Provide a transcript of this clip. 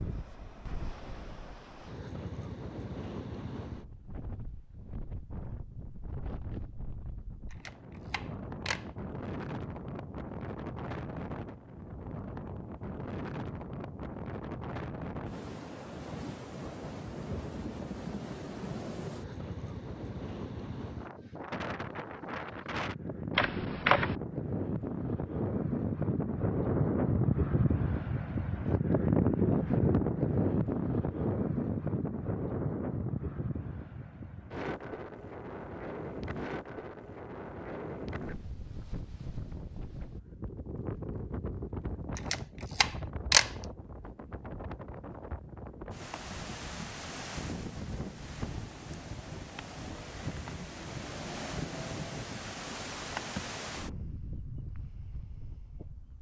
(no speech)